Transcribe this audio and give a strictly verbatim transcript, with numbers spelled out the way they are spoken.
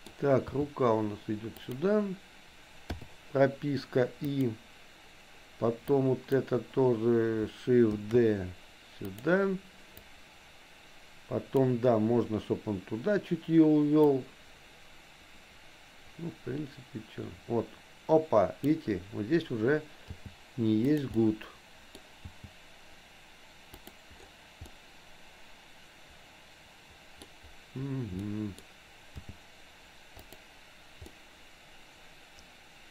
Так, рука у нас идет сюда. Прописка И. Потом вот это тоже Shift-D сюда. Потом, да, можно, чтобы он туда чуть ее увел. Ну, в принципе, что. Вот. Опа, видите, вот здесь уже не есть good. Угу.